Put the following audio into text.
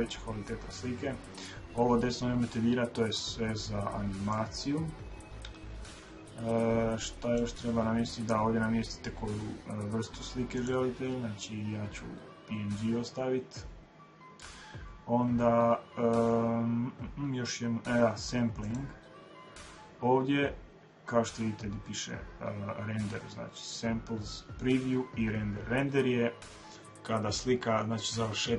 veće kvaliteta slike. Ovo desno nemojte dirati, to je sve za animaciju. Šta još treba namjestiti? Da, ovdje namjestite koju vrstu slike želite, znači ja ću PNG ostaviti. Onda još jedno, sampling. Ovdje, kao što vidite gdje piše render, znači samples, preview i render. Render je kada slika, znači završetak